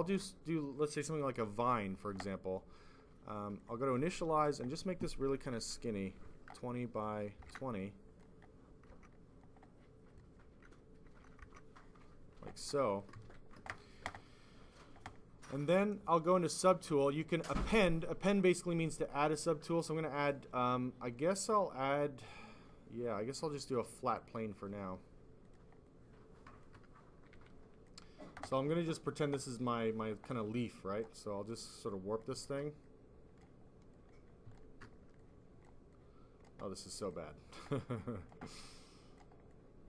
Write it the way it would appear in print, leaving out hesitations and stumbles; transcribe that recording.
I'll do let's say something like a vine, for example. I'll go to initialize and just make this really kind of skinny, 20 by 20, like so. And then I'll go into subtool. You can append. Append basically means to add a subtool. So I'm going to add, I guess I'll just do a flat plane for now. So I'm going to just pretend this is my kind of leaf, right? So I'll just sort of warp this thing. Oh, this is so bad.